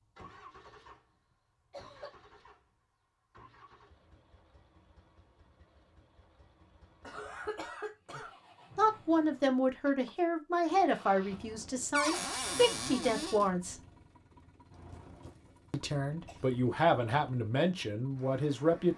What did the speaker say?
Not one of them would hurt a hair of my head if I refused to sign 50 death warrants. He turned. But you haven't happened to mention what his reputation